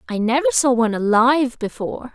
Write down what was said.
I never saw one alive before.